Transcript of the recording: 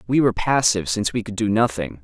We were passive since we could do nothing.